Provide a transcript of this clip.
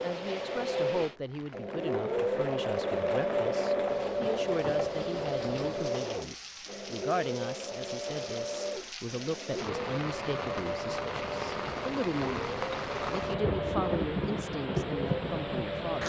As we expressed a hope that he would be good enough to furnish us with a breakfast, he assured us that he had no provisions, regarding us, as he said this, with a look that was unmistakably suspicious. "A little more. If you didn't follow your instincts and let Pumpkin the Frog